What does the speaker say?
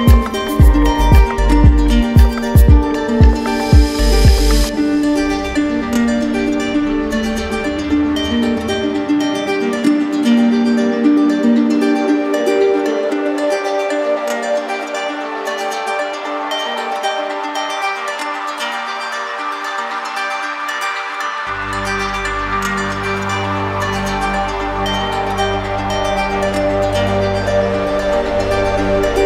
(no speech)